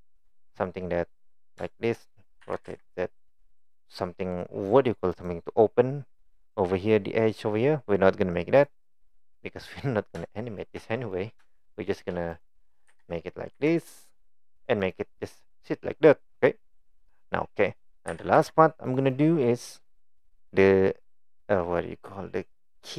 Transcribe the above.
something that like this, rotate that, something vertical, something to open over here, the edge over here. We're not gonna make that because we're not gonna animate this anyway. We're just gonna make it like this and make it just sit like that. Okay, now and the last part I'm gonna do is the what do you call, the